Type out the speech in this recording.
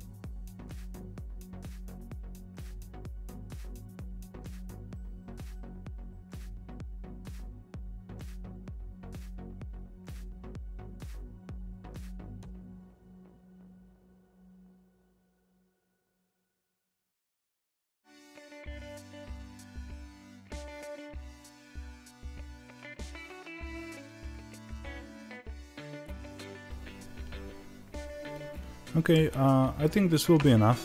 Okay, I think this will be enough.